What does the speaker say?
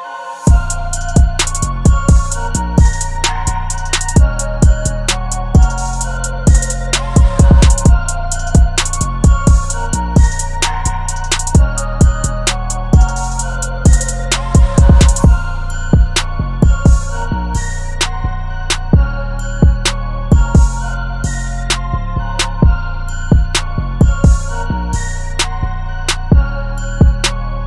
(no speech)